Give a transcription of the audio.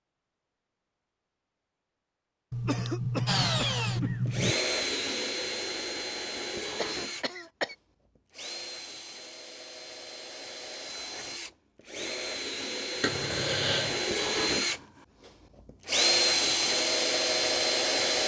(no speech)